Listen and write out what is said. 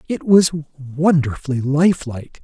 It was wonderfully lifelike.